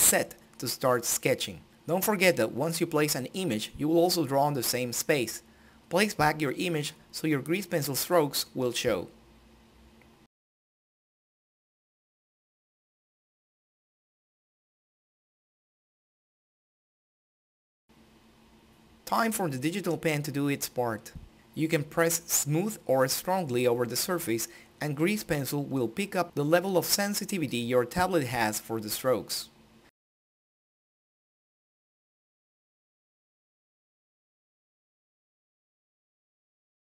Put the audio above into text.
set to start sketching. Don't forget that once you place an image, you will also draw on the same space. Place back your image so your grease pencil strokes will show. Time for the digital pen to do its part. You can press smooth or strongly over the surface and grease pencil will pick up the level of sensitivity your tablet has for the strokes.